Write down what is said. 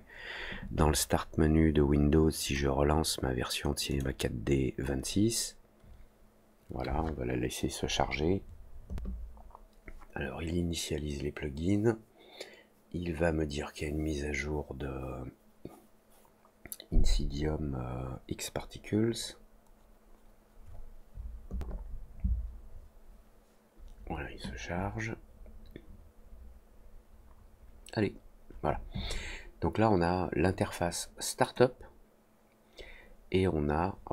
Dans le Start menu de Windows, si je relance ma version Cinema 4D 26, voilà, on va la laisser se charger. Alors il initialise les plugins, il va me dire qu'il y a une mise à jour de Insidium Xparticles. Voilà, il se charge. Allez, voilà. Donc là on a l'interface Startup et on a